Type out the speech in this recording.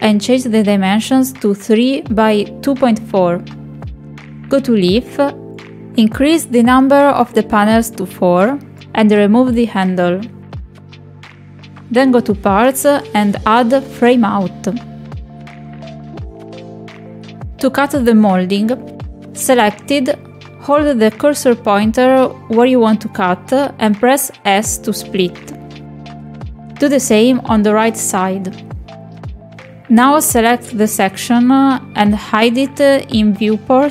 and change the dimensions to 3 by 2.4. Go to Leaf, increase the number of the panels to 4 and remove the handle. Then go to Parts and add Frame Out. To cut the molding, selected, hold the cursor pointer where you want to cut and press S to split. Do the same on the right side. Now select the section and hide it in Viewport